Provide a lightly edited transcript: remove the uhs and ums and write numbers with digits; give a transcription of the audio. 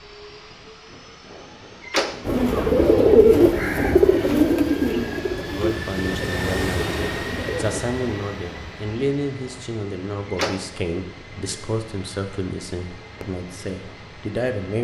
Sir Simon nodded, and leaning his chin on the knob of his cane, disposed himself to listen. Might say, "Did I remain